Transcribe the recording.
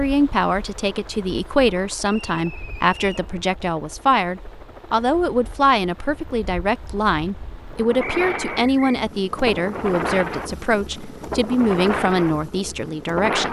carrying power to take it to the equator sometime after the projectile was fired, although it would fly in a perfectly direct line, it would appear to anyone at the equator who observed its approach to be moving from a northeasterly direction.